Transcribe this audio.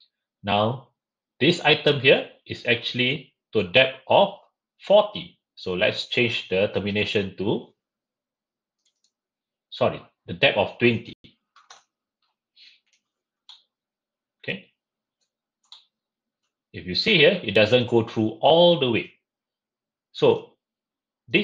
Now, this item here is actually to a debt of 40. So let's change the termination to, the debt of 20. Okay. If you see here, it doesn't go through all the way. So